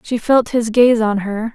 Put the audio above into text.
She felt his gaze on her,